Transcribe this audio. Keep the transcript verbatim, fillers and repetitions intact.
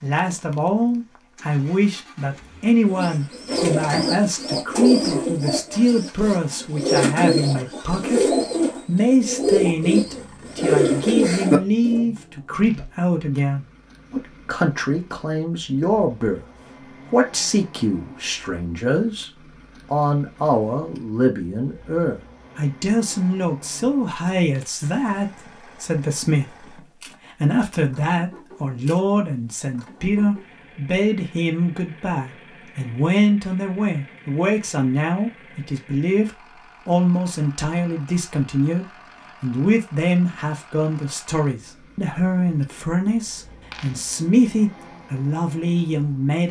Last of all, I wish that anyone whom I ask to creep into the steel purse which I have in my pocket may stay in it till I give him leave to creep out again. What country claims your birth? What seek you, strangers, on our Libyan earth? I daresn't look so high as that, said the smith. And after that our Lord and Saint Peter bade him goodbye and went on their way. The works are now, it is believed, almost entirely discontinued, and with them have gone the stories. The her in the furnace and smithed a lovely young maiden